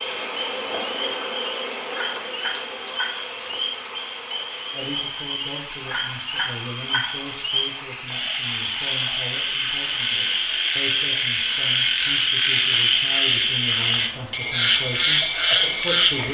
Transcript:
Ready to call God to witness that they will install spiritual connection with foreign poets and potentates. Those circumstances constituted a tie between the Roman Catholic and Protestant, such as